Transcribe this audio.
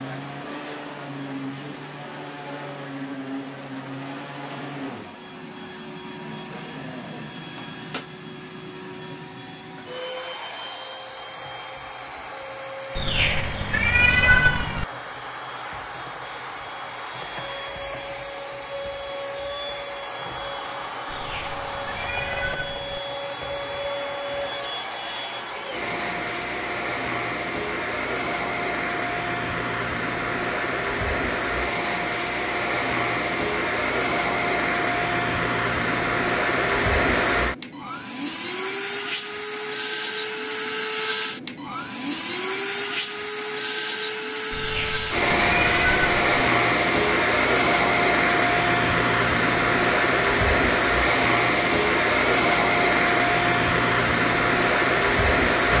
(no speech)